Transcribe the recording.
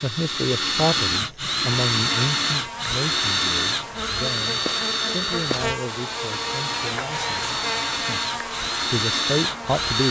The history of property among the ancient nations is, then, simply a matter of research and curiosity. His estate ought to be